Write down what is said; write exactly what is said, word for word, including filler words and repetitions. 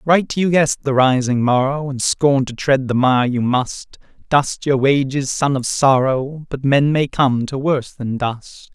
Right you guessed the rising morrow, and scorn to tread the mire you must. Dust your wages, son of sorrow, but men may come to worse than dust.